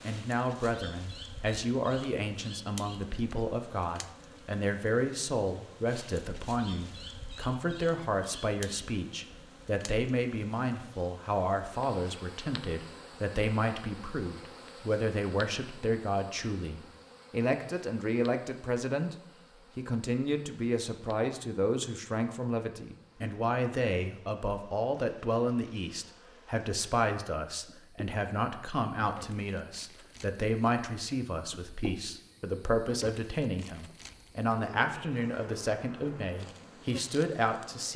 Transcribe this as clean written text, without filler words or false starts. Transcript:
And now, brethren, as you are the ancients among the people of God, and their very soul resteth upon you, comfort their hearts by your speech, that they may be mindful how our fathers were tempted, that they might be proved, whether they worshipped their God truly. Elected and re-elected president, he continued to be a surprise to those who shrank from levity. And why they, above all that dwell in the east, have despised us, and have not come out to meet us, that they might receive us with peace, for the purpose of detaining him. And on the afternoon of the 2nd of May, he stood out to sea.